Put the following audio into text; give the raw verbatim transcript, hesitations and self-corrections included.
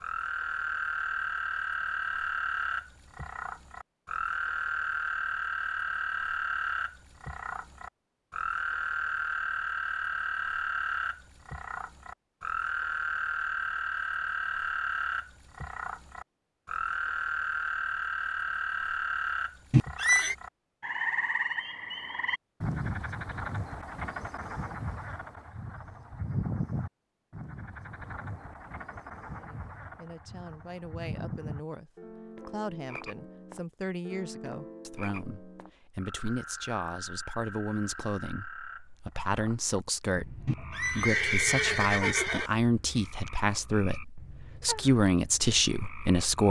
Town right away up in the north, Cloudhampton, some thirty years ago. Throne, and between its jaws was part of a woman's clothing, a patterned silk skirt, gripped with such violence that the iron teeth had passed through it, skewering its tissue in a score